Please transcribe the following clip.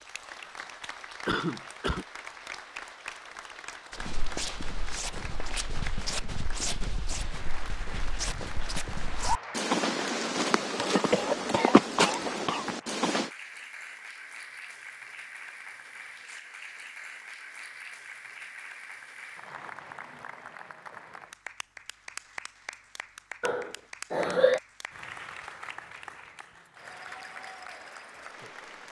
(no speech)